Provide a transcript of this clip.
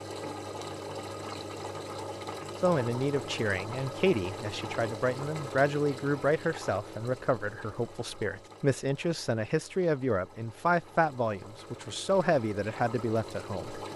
Though in need of cheering, and Katie, as she tried to brighten them, gradually grew bright herself and recovered her hopeful spirit. Miss Inches sent a history of Europe in 5 fat volumes, which was so heavy that it had to be left at home.